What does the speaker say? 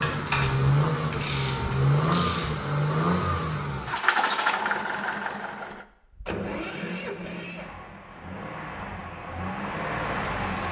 (no speech)